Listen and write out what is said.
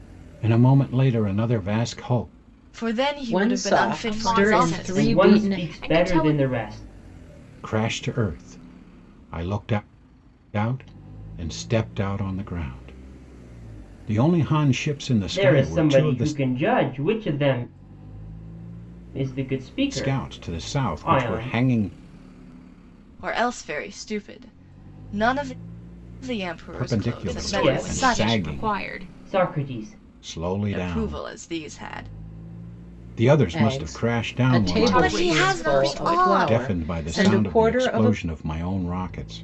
And a moment later, another vast hulk. For then he would have been unfit for existence. And one speaks better than the rest. Crashed to earth. I looked out and stepped out on the ground. The only Han ships in the sky were two of the... There is somebody who can judge which of them is the good speaker. Scouts to the south, which were hanging... Or else very stupid. None of the Emperor's perpendicular and sagging. Required. Socrates. Slowly down. Approval as these had. The others must have crashed down while I was deafened by the sound of the explosion of my own rockets.